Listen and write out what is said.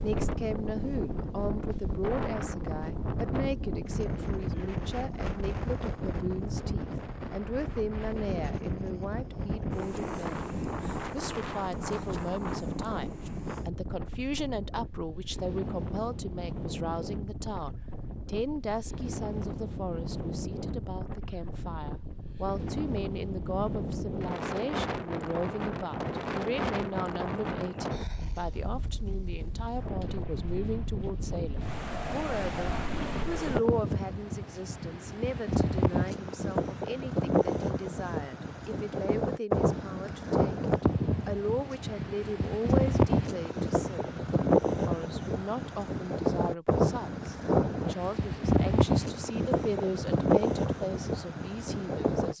Next came Nahoon, armed with a broad assegai, but naked except for his moocha and necklet of baboon's teeth, and with them Nanea in her white bead-bordered mantle. This required several moments of time, and the confusion and uproar which they were compelled to make was rousing the town. 10 dusky sons of the forest were seated about the camp fire, while 2 men in the garb of civilization were roving about. The red men now numbered 80, and by the afternoon the entire party was moving towards Salem. Moreover, it was a law of Hadden's existence never to deny himself of anything that he desired, if it lay within his power to take it, a law which had led him always deeper into sin. Forests were not often desirable sights, and Charles was as anxious to see the feathers and painted faces of these heathens as